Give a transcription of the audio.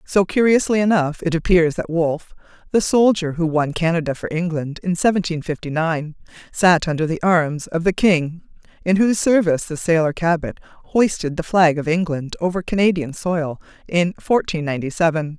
So curiously enough, it appears that Wolfe, the soldier who won Canada for England in 1759, sat under the arms of the King, in whose service the sailor Cabot hoisted the flag of England over Canadian soil in 1497.